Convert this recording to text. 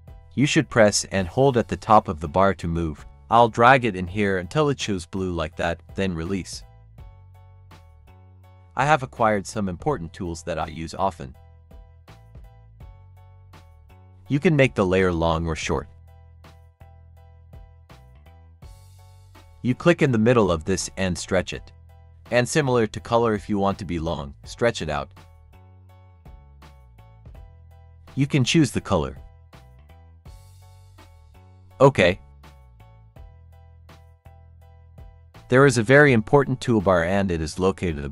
You should press and hold at the top of the bar to move. I'll drag it in here until it shows blue like that, then release. I have acquired some important tools that I use often. You can make the layer long or short. You click in the middle of this and stretch it. And similar to color, if you want to be long, stretch it out. You can choose the color. OK. There is a very important toolbar and it is located